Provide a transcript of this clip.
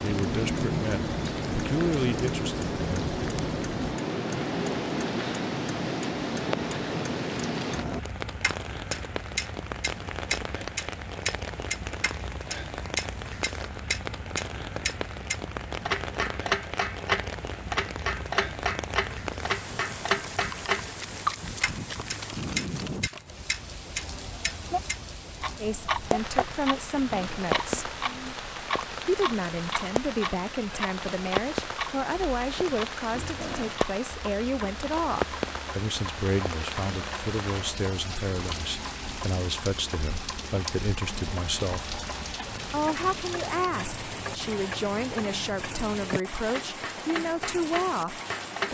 They were desperate men, peculiarly interested in him. And took from it some banknotes. You did not intend to be back in time for the marriage, or otherwise you would have caused it to take place ere you went at all. Ever since Braden was found at the foot of those stairs in paradise, and I was fetched to him, I've been interested myself. Oh, how can you ask? She rejoined in a sharp tone of reproach. You know too well.